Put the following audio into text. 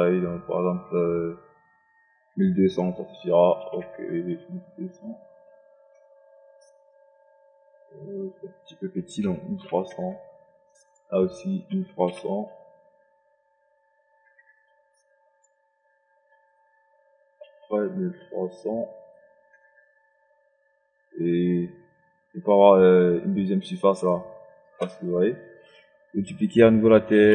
Donc par exemple 1200 sortira, ok, 1200. C'est un petit peu petit, donc 1300. Là aussi 1300. Après 1300. Et il peut avoir une deuxième surface là, parce que vous voyez. Multiplier à nouveau la terre.